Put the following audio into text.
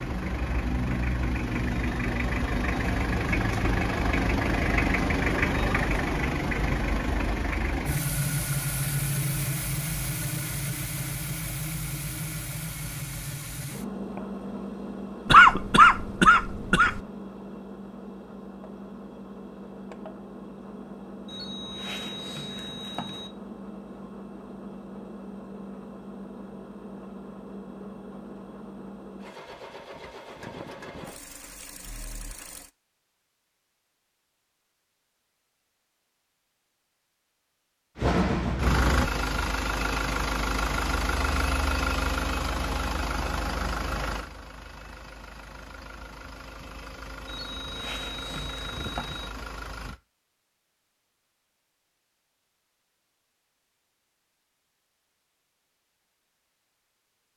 (no speech)